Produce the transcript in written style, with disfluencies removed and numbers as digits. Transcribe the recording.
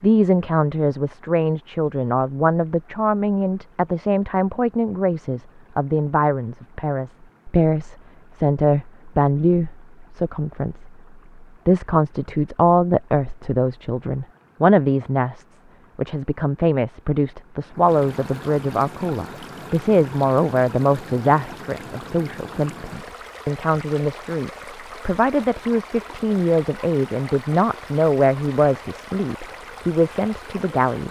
These encounters with strange children are one of the charming and at the same time poignant graces of the environs of Paris. Paris, center, banlieue, circumference. This constitutes all the earth to those children. One of these nests, which has become famous, produced the swallows of the bridge of Arcola. This is, moreover, the most disastrous of social symptoms encountered in the street. Provided that he was 15 years of age and did not know where he was to sleep, he was sent to the galleys.